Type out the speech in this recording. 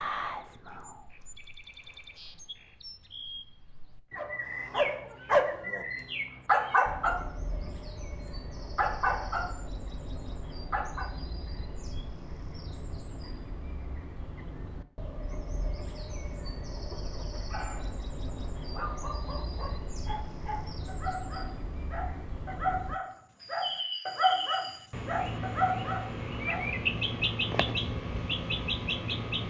Asmo.